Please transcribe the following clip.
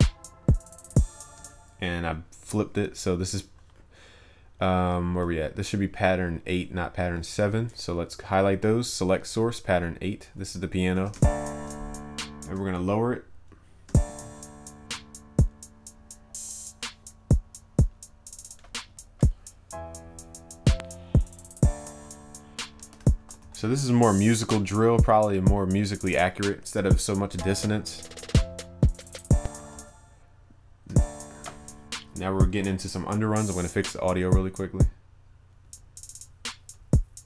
and I flipped it. So this is where we at? This should be pattern 8, not pattern 7. So let's highlight those, select source, pattern 8. This is the piano, and we're gonna lower it. So this is a more musical drill, probably more musically accurate instead of so much dissonance. Now we're getting into some underruns. I'm going to fix the audio really quickly.